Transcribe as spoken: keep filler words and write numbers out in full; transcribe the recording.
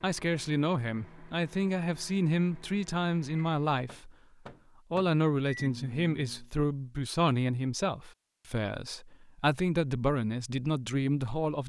I scarcely know him. I think I have seen him three times in my life. All I know relating to him is through Busoni and himself. Fairs. I think that the Baroness did not dream the whole of